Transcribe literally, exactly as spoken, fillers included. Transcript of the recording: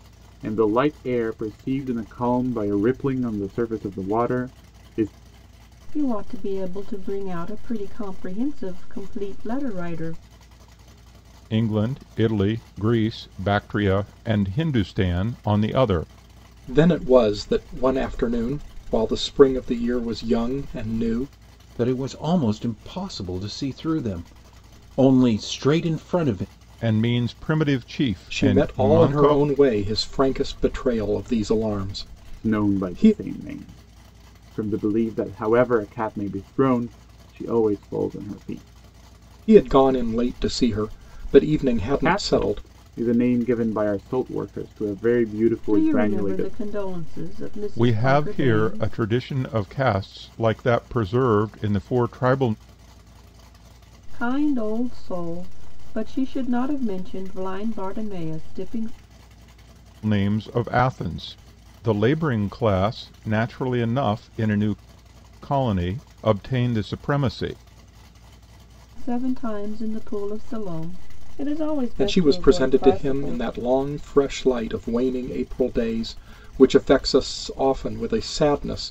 and the light air perceived in a calm by a rippling on the surface of the water is... You ought to be able to bring out a pretty comprehensive, complete letter writer. England, Italy, Greece, Bactria, and Hindustan on the other. Then it was that one afternoon, while the spring of the year was young and new, that it was almost impossible to see through them. Only straight in front of it, and Mean's primitive chief, she met all in her own way his frankest betrayal of these alarms. Known by the same name, from the belief that however a cat may be thrown, she always falls on her feet. He had gone in late to see her, but evening hadn't cat settled. Is a name given by our salt workers to a very beautifully granulated... Of we have Parker here Bain. A tradition of castes like that preserved in the four tribal... Kind old soul, but she should not have mentioned blind Bartimaeus dipping... Names of Athens. The laboring class, naturally enough in a new colony, obtained the supremacy. Seven times in the pool of Siloam. It is always and she was presented to him in that long, fresh light of waning April days, which affects us often with a sadness